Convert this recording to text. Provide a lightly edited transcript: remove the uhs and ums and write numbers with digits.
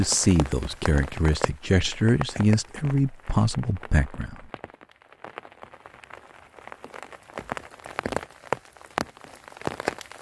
to see those characteristic gestures against every possible background.